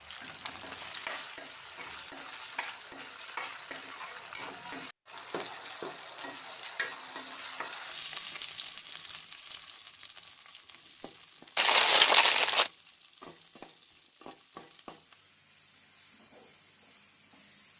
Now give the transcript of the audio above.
(no speech)